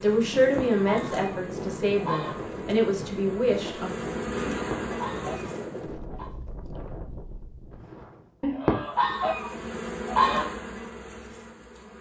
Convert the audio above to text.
There were sure to be immense efforts to save them, and it was to be wished